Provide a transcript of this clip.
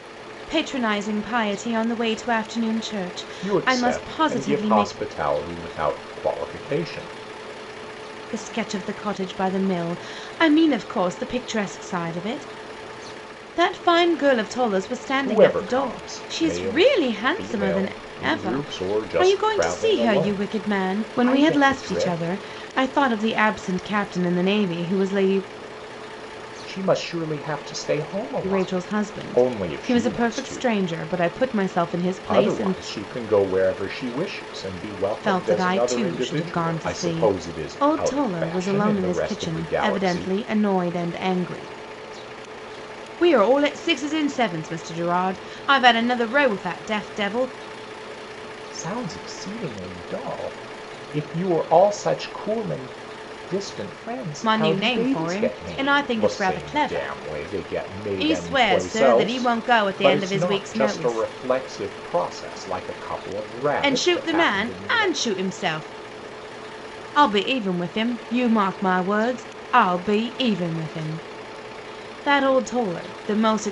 patronizing piety on the way to afternoon church. You accept I must positively and give hospitality without qualification. The sketch of the cottage by the mill. I mean, of course, the picturesque side of it. That fine girl of Tola's was standing at the door. She's really handsomer than ever. Are you going to see her, you wicked man? When we had left each other, I thought of the absent captain in the Navy, who was Lady... She must surely have to stay home a lot. Rachel's husband. Only if he was a perfect stranger, but I put myself in his place. Otherwise, and she can go wherever she wishes and be welcomed. Felt that I too should have gone to sea. I suppose it is. Old Tola was alone in his kitchen, evidently annoyed and angry. We are all at 6s and 7s, Mr. Gerard. I've had another row with that deaf devil. Sounds exceedingly dull. If you were all such cool and distant friends, my new name for him, and I think it's rather clever. He swears, sir, that he won't go at the end of his week's notice. It's just a reflexive process, like a couple of rabbits. And shoot the man, and shoot himself. I'll be even with him. You mark my words. I'll be even with him. That old Toller, the most